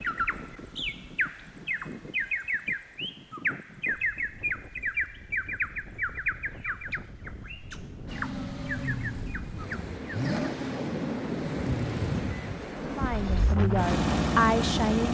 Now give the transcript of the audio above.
Find them from the yard, eyes shining,